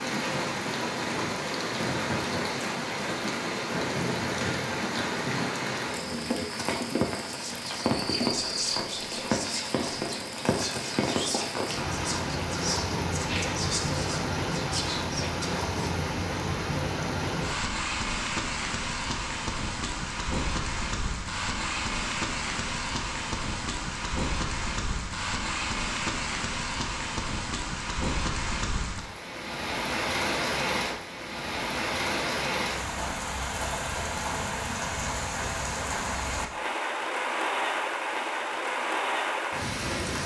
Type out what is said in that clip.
(no speech)